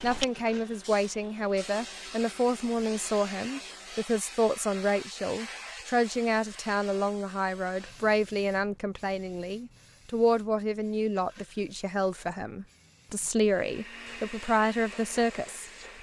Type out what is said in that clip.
Nothing came of his waiting, however, and the fourth morning saw him, with his thoughts on Rachel, trudging out of town along the high road, bravely and uncomplainingly, toward whatever new lot the future held for him. To Sleary, the proprietor of the circus.